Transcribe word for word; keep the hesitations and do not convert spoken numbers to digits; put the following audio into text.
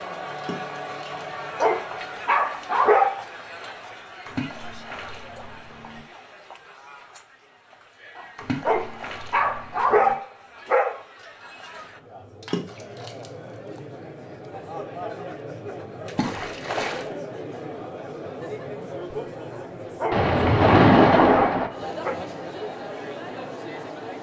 (no speech)